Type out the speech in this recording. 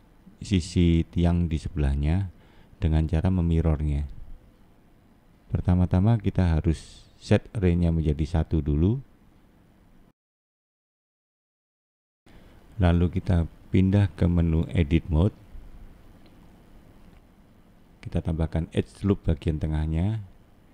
sisi tiang di sebelahnya dengan cara memirrornya. Pertama-tama kita harus set array-nya menjadi 1 dulu. Lalu kita pindah ke menu edit mode. Kita tambahkan edge loop bagian tengahnya.